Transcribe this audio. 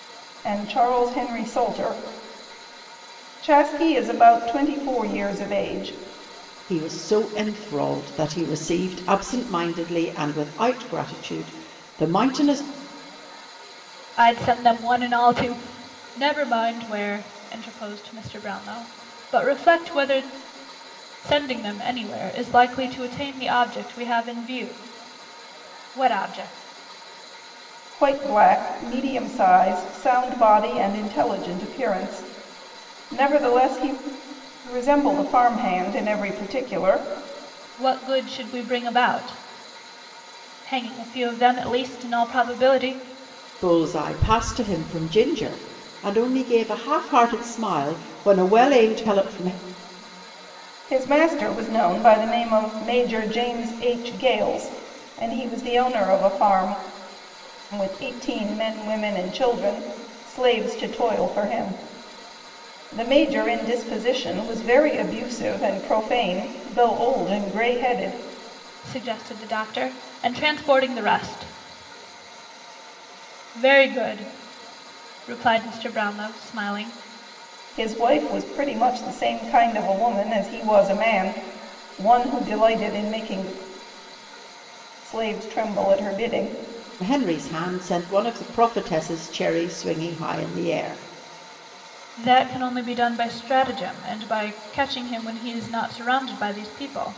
and Charles Henry Salter. Chaskey is about 24 years of age. He was so enthralled that he received absent-mindedly and without gratitude the mountainous... I'd send them one and all to... Never mind where, interposed Mr. Brownlow, but reflect whether sending them anywhere is likely to attain the object we have in view. What object? White black, medium size, sound body and intelligent appearance. Nevertheless, he resembled a farmhand in every particular. What good should we bring about? Hanging a few of them, at least, in all probability. Bullseye passed to him from Ginger, and only gave a half-hearted smile when a well-aimed pellet from him. His master was known by the name of Major James H. Gales, and he was the owner of a farm with 18 men, women, and children, slaves to toil for him. The Major in disposition was very abusive and profane, though old and grey-headed, suggested the doctor, and transporting the rest. Very good, replied Mr. Brownlow, smiling. His wife was pretty much the same kind of a woman as he was a man, one who delighted in making slaves tremble at her bidding. Henry's hand sent one of the prophetess's cherries swinging high in the air. That can only be done by stratagem, and by catching him when he is not surrounded by these people.